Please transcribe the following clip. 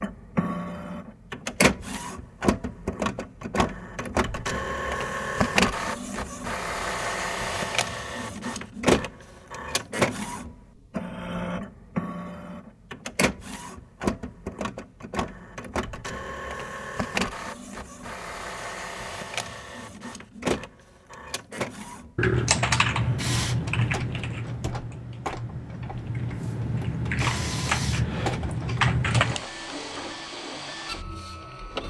(no speech)